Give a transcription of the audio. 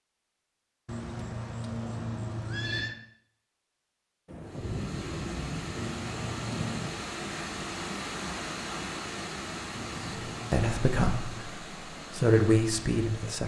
That hath become, so did we speed into the second.